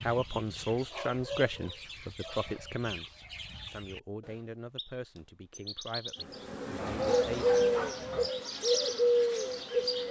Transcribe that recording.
How upon Saul's transgression of the prophet's command, Samuel ordained another person to be king privately, whose name was David.